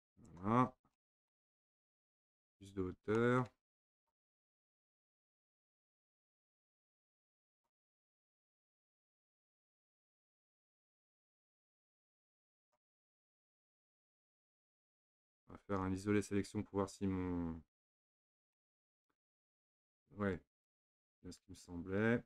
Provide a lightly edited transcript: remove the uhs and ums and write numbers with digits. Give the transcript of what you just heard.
Voilà. Plus de hauteur. On va faire un isolé sélection pour voir si mon... Ouais, c'est ce qui me semblait.